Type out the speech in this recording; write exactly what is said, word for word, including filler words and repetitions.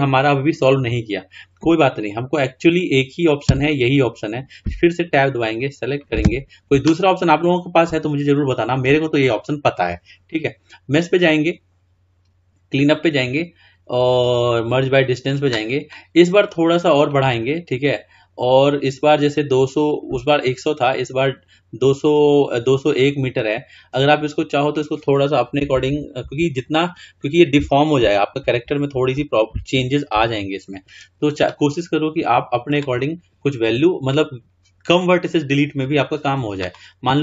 हमारा अभी भी सॉल्व नहीं किया, कोई बात नहीं, हमको एक्चुअली एक ही ऑप्शन है, यही ऑप्शन है। फिर से टैब दबाएंगे, सेलेक्ट करेंगे। कोई दूसरा ऑप्शन आप लोगों के पास है तो मुझे जरूर बताना, मेरे को तो ये ऑप्शन पता है, ठीक है। मेश पे जाएंगे, क्लीन अप पे जाएंगे और मर्ज बाय डिस्टेंस पे जाएंगे। इस बार थोड़ा सा और बढ़ाएंगे, ठीक है। और इस बार जैसे दो सौ, उस बार एक सौ था, इस बार दो सौ दो सौ एक मीटर है। अगर आप इसको चाहो तो इसको थोड़ा सा अपने अकॉर्डिंग, क्योंकि जितना क्योंकि ये डिफॉर्म हो जाएगा, आपका कैरेक्टर में थोड़ी सी चेंजेस आ जाएंगे इसमें, तो कोशिश करो कि आप अपने अकॉर्डिंग कुछ वैल्यू, मतलब कम वर्टिसेस डिलीट में भी आपका काम हो जाए। मान